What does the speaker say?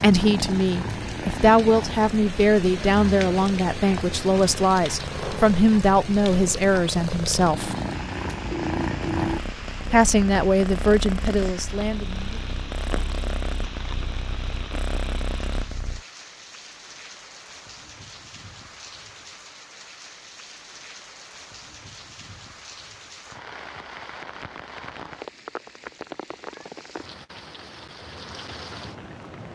And he to me, If thou wilt have me bear thee down there along that bank which lowest lies, from him thou'lt know his errors and himself. Passing that way, the virgin pitiless landed.